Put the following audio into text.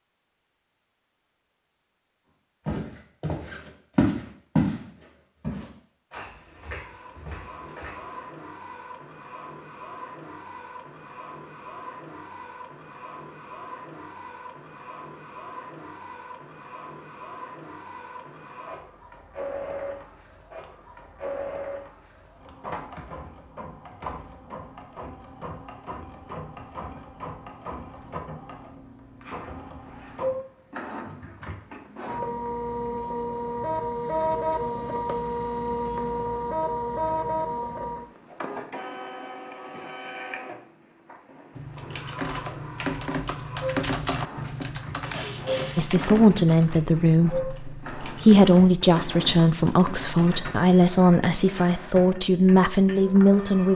Mr. Thornton entered the room. He had only just returned from Oxford. I let on as if I thought you'd Maffin leave Milton with